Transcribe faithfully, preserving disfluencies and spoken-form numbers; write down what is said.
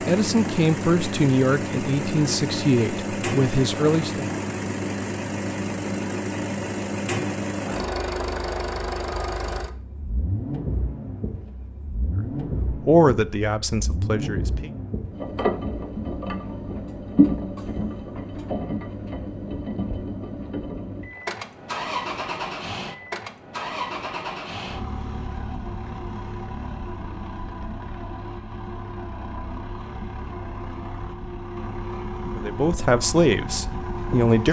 Edison came first to New York in eighteen sixty-eight with his early or that the absence of pleasure is pain. They both have slaves. The only difference